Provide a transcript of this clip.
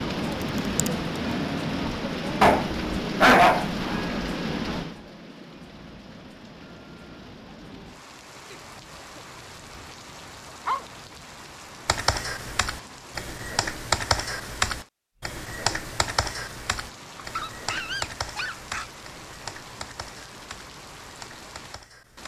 (no speech)